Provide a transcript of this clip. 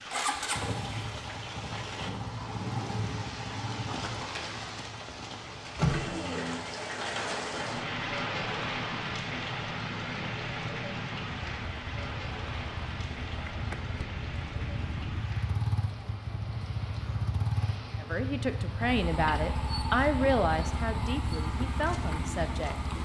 He took to praying about it, I realized how deeply he felt on the subject.